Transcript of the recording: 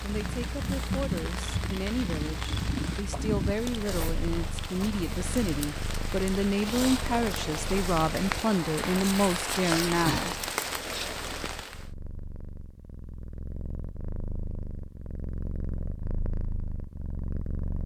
When they take up their quarters in any village, they steal very little in its immediate vicinity, but in the neighboring parishes they rob and plunder in the most daring manner.